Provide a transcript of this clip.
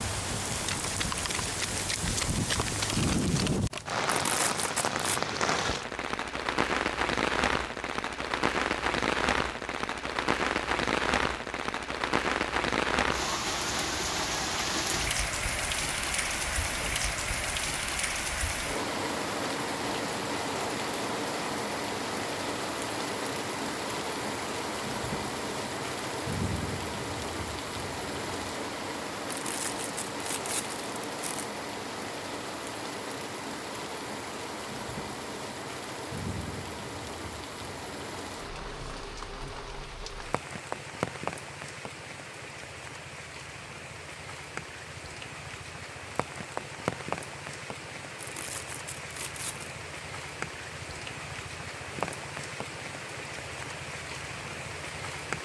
(no speech)